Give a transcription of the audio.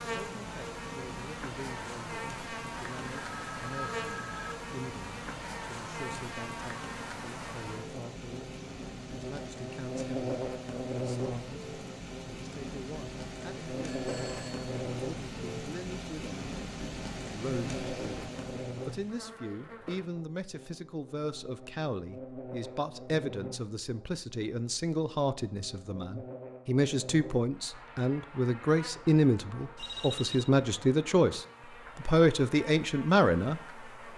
But in this view, even the metaphysical verse of Cowley is but evidence of the simplicity and single-heartedness of the man. He measures 2 points, and, with a grace inimitable, offers His Majesty the choice. The poet of the Ancient Mariner,